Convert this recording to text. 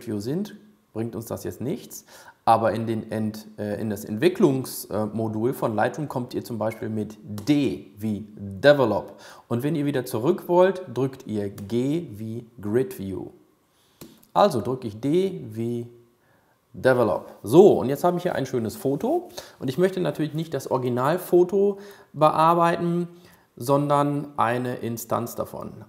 sind, bringt uns das jetzt nichts. Aber in das Entwicklungsmodul von Lightroom kommt ihr zum Beispiel mit D wie Develop. Und wenn ihr wieder zurück wollt, drückt ihr G wie Grid View. Also drücke ich D wie Develop. So, und jetzt habe ich hier ein schönes Foto. Und ich möchte natürlich nicht das Originalfoto bearbeiten, sondern eine Instanz davon.